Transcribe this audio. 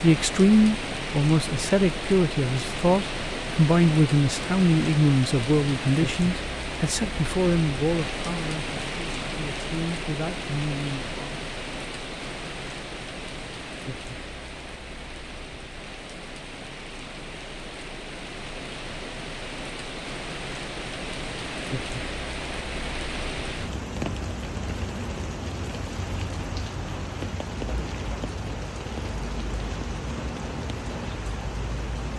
The extreme, almost ascetic purity of his thought, combined with an astounding ignorance of worldly conditions, had set before him a wall of power to be attained without communion.